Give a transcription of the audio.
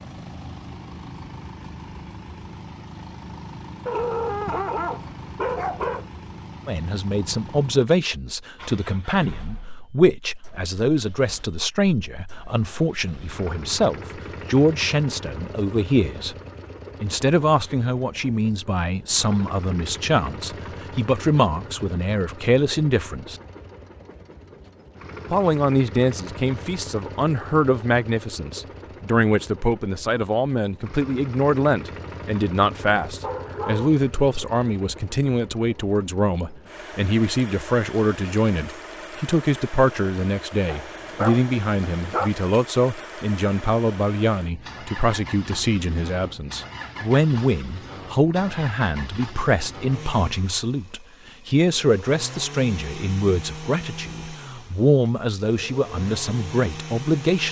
Wen has made some observations to the companion which, as those addressed to the stranger, unfortunately for himself, George Shenstone overhears. Instead of asking her what she means by some other mischance, he but remarks with an air of careless indifference, "Following on these dances came feasts of unheard-of magnificence, during which the Pope in the sight of all men completely ignored Lent, and did not fast, as Louis XII's army was continuing its way towards Rome, and he received a fresh order to join it. He took his departure the next day, leaving behind him Vitellozzo and Gianpaolo Bagliani to prosecute the siege in his absence." Gwen Wynne hold out her hand to be pressed in parting salute, hears her address the stranger in words of gratitude, warm as though she were under some great obligation